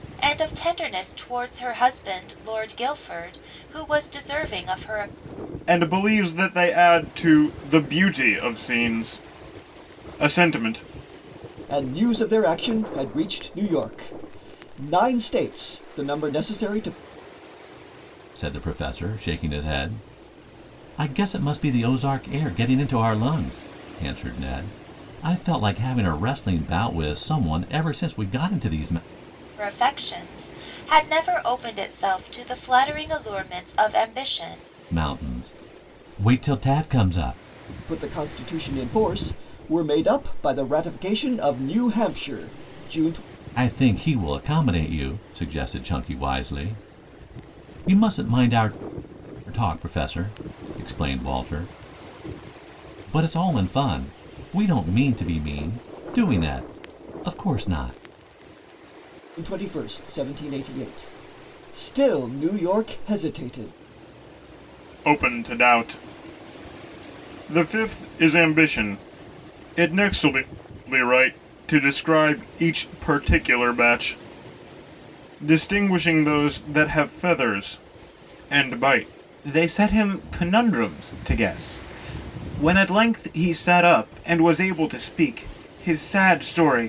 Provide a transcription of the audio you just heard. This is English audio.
and of tenderness towards her husband, Lord Guilford, who was deserving of her, and believes that they add to the beauty of scenes. A sentiment. And news of their action had reached New York. 9 states, the number necessary to... said the professor, shaking his head. I guess it must be the Ozark air getting into our lungs, answered Ned. I felt like having a wrestling bout with someone ever since we got into these affections, had never opened itself to the flattering allurements of ambition. Mountains. Wait till Tad comes up. Put the Constitution in force, were made up by the ratification of New Hampshire, June... I think he will accommodate you, suggested Chunky wisely. You mustn't mind our talk, Professor, explained Walter. But it's all in fun. We don't mean to be mean, do we, Ned? Of course not. 21st, 1788. Still, New York hesitated. Open to doubt. The 5th is ambition. It next will be right to describe each particular batch, distinguishing those that have feathers and bite. They set him conundrums to guess. When at length he sat up and was able to speak, his sad story